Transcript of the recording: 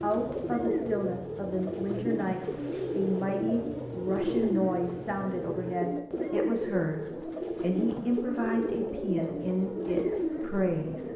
Out of the stillness of the winter night a mighty rushing noise sounded overhead. It was hers, and he improvised a paean in its praise.